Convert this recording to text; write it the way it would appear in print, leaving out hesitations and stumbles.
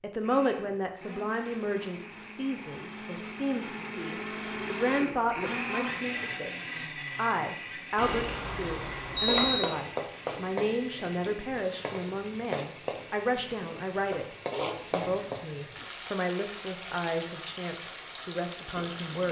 At the moment when that sublime emergence ceases, or seems to cease, the grand thought that smites me is this: I, Albert Seward, am immortalized. My name shall never perish from among men. I rush down, I write it. Convulsed me, for my listless eyes had chanced to rest upon some words